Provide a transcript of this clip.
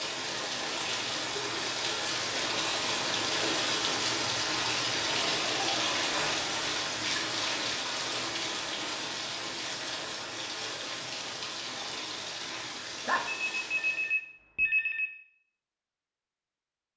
(no speech)